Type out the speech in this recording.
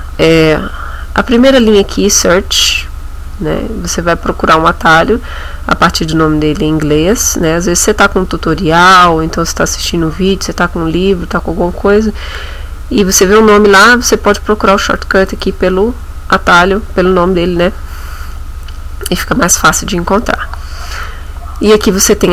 A primeira linha aqui, Search, né? Você vai procurar um atalho a partir do nome dele em inglês, né? Às vezes você está com um tutorial, então você está assistindo um vídeo, você está com um livro, está com alguma coisa, e você vê o nome lá, você pode procurar o shortcut aqui pelo atalho, pelo nome dele, né? E fica mais fácil de encontrar. E aqui você tem